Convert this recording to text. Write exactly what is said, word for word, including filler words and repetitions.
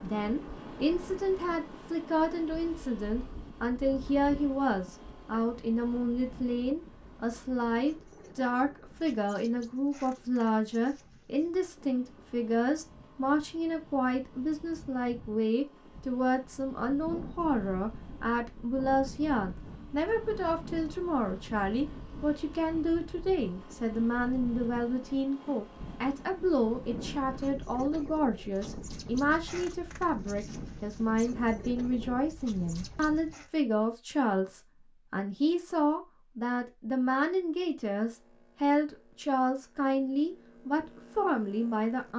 Then incident had flickered into incident, until here he was, out in a moonlit lane, a slight, dark figure in a group of larger, indistinct figures marching in a quiet, businesslike way towards some unknown horror at Bull's Yard. "Never put off till tomorrow, Charlie, what you can do today," said the man in the velveteen coat. At a blow it shattered all the gorgeous, imaginative fabric his mind had been rejoicing in. The pallid figure of Charles, and he saw that the man in gaiters held Charles kindly but firmly by the